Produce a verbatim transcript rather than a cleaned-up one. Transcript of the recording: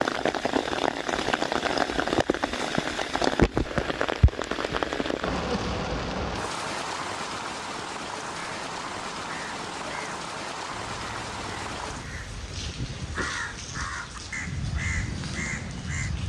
(no speech)